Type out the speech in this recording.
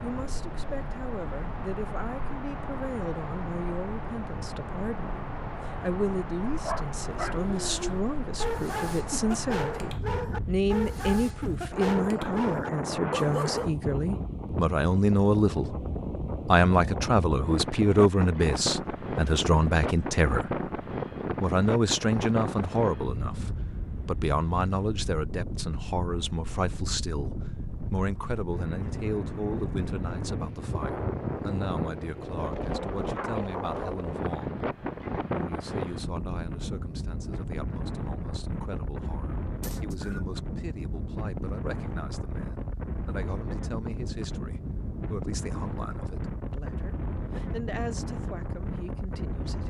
You must expect, however, that if I can be prevailed on by your repentance to pardon you, I will at least insist on the strongest proof of its sincerity. Name any proof in my power, answered Jones eagerly. But I only know a little. I am like a traveler who has peered over an abyss and has drawn back in terror. What I know is strange enough and horrible enough, but beyond my knowledge there are depths and horrors more frightful still, more incredible than any tale told of winter nights about the fire. And now, my dear Clark, as to what you tell me about Helen Vaughan, when you say you saw die under circumstances of the utmost and almost incredible horror. He was in the most pitiable plight, but I recognized the man, and I got him to tell me his history, or at least the outline of it. Letter. And as to Thwackum, he continues it.